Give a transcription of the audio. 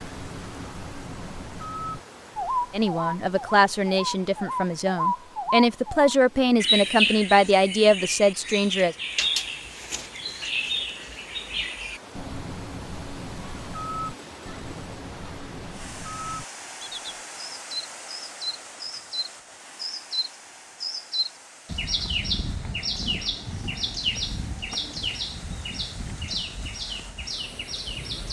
Anyone of a class or nation different from his own, and if the pleasure or pain has been accompanied by the idea of the said stranger as